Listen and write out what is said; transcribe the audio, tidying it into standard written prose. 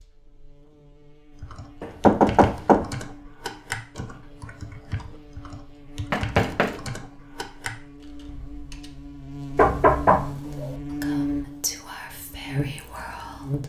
Welcome to our fairy world.